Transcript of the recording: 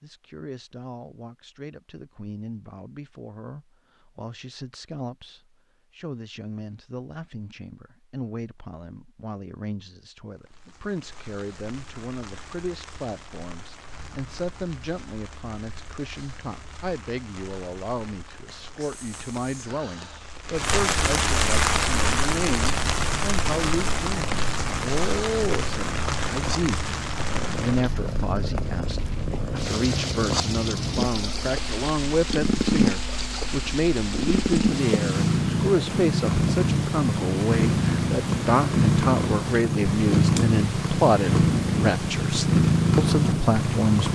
This curious doll walked straight up to the Queen and bowed before her, while she said, "Scollops, show this young man to the laughing chamber, and wait upon him while he arranges his toilet." The Prince carried them to one of the prettiest platforms, and set them gently upon its cushioned top. "I beg you will allow me to escort you to my dwelling, but first I should like to know your name and how you came." "Oh," said "I see." Then after a pause he asked. For each verse another clown cracked a long whip at the singer, which made him leap into the air and screw his face up in such a comical way that Dot and Tot were greatly amused and applauded rapturously. Most of the platforms